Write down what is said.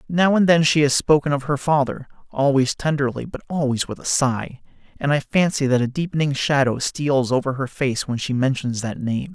Now and then she has spoken of her father, always tenderly, but always with a sigh, and I fancy that a deepening shadow steals over her face when she mentions that name.